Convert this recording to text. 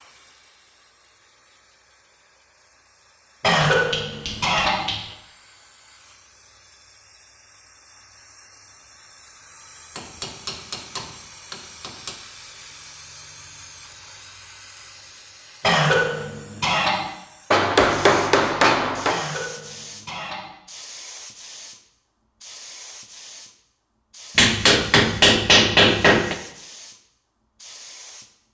(no speech)